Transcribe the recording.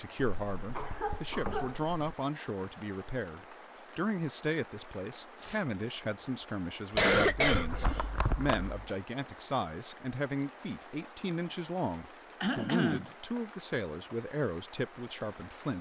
secure harbor, the ships were drawn up on shore to be repaired. During his stay at this place, Cavendish had some skirmishes with the Albanians, men of gigantic size and having feet 18 inches long, who wounded 2 of the sailors with arrows tipped with sharpened flint.